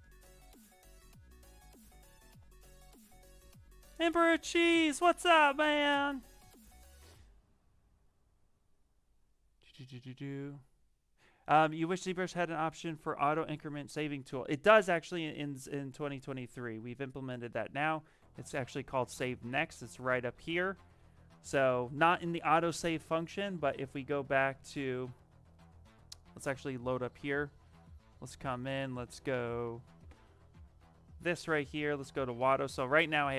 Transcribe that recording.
Emperor Cheese, what's up, man? You wish ZBrush had an option for auto increment saving tool. It does actually in 2023. We've implemented that now. It's actually called Save Next. It's right up here. So not in the auto save function, but if we go back to, let's actually load up here. Let's come in. Let's go this right here. Let's go to Watto. So right now I